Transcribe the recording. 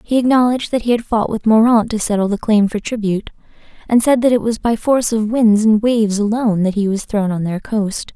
He acknowledged that he had fought with Morant to settle the claim for tribute, and said that it was by force of winds and waves alone that he was thrown on their coast.